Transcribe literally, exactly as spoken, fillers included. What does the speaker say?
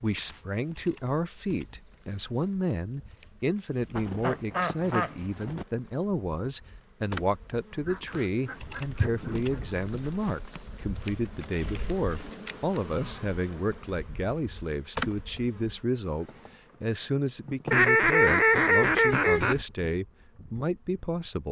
We sprang to our feet as one man, infinitely more excited even than Ella was, and walked up to the tree and carefully examined the mark, completed the day before. All of us having worked like galley slaves to achieve this result, as soon as it became apparent that launching on this day might be possible.